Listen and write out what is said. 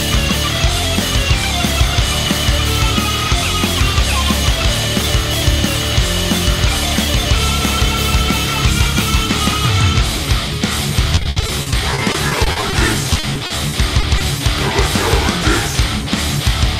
(no speech)